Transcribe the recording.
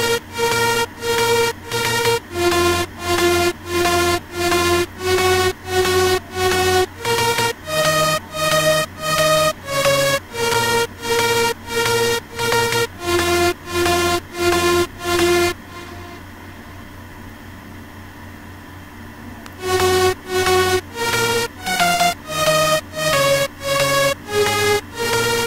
(no speech)